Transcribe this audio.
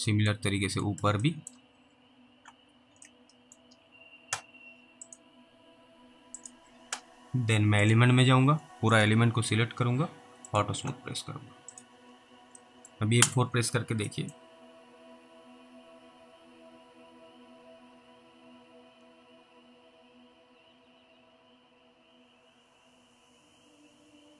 Similar तरीके से ऊपर भी। देन मैं एलिमेंट में जाऊंगा, पूरा एलिमेंट को सिलेक्ट करूंगा, ऑटो स्मूथ प्रेस करूंगा। अभी F4 प्रेस करके देखिए,